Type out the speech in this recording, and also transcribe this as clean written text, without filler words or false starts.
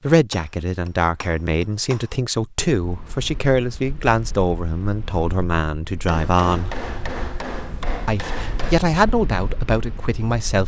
The red-jacketed and dark-haired maiden seemed to think so too, for she carelessly glanced over him and told her man to drive on. Yet I had no doubt about acquitting myself